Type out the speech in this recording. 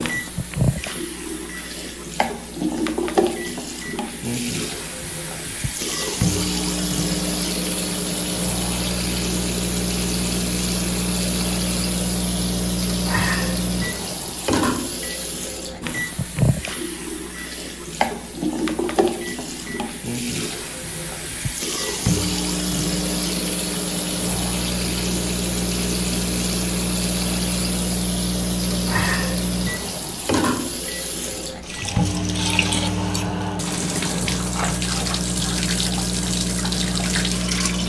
(no speech)